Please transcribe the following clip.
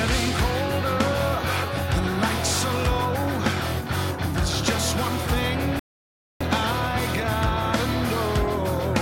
(no speech)